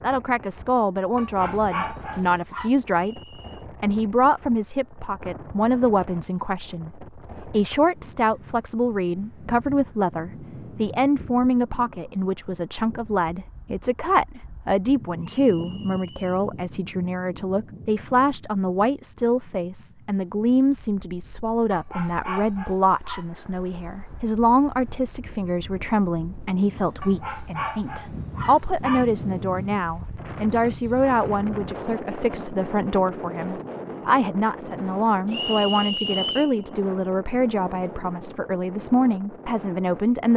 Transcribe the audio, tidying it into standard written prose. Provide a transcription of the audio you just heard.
That'll crack a skull, but it won't draw blood. Not if it's used right." And he brought from his hip pocket one of the weapons in question, a short, stout, flexible reed, covered with leather, the end forming a pocket in which was a chunk of lead. "It's a cut, a deep one, too," murmured Carol, as he drew nearer to look. They flashed on the white, still face, and the gleams seemed to be swallowed up in that red blotch in the snowy hair. His long, artistic fingers were trembling, and he felt weak and faint. "I'll put a notice in the door now," and Darcy wrote out one which a clerk affixed to the front door for him. "I had not set an alarm, though I wanted to get up early to do a little repair job I had promised for early this morning. It hasn't been opened, and